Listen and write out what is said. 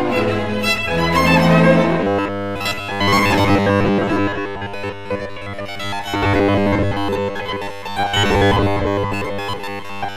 (no speech)